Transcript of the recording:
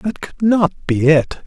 That could not be it.